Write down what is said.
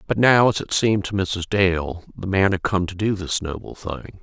But now, as it seemed to Mrs. Dale, the man had come to do this noble thing.